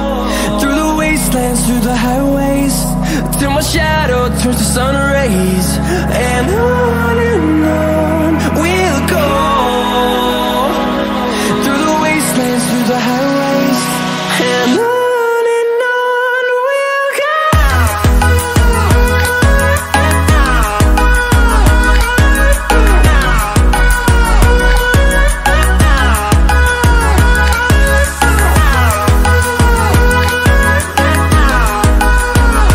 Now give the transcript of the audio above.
Through the wastelands, through the highways, till my shadow turns to sun rays. And on we'll go. Through the wastelands, through the highways, and on.